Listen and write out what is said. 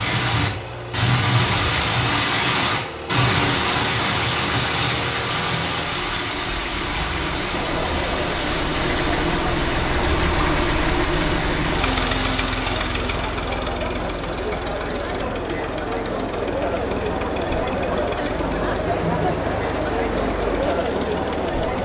(no speech)